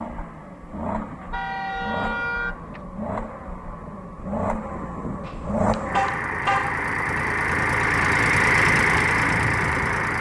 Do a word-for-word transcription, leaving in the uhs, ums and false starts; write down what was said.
(no speech)